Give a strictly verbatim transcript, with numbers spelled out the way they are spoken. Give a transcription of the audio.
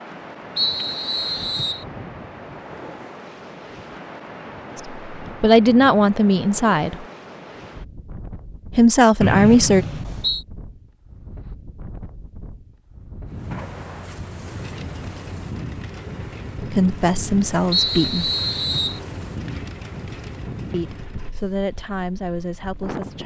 But I did not want the meat inside. Himself an army surgeon. Confessed themselves beaten. So that at times I was as helpless as a child.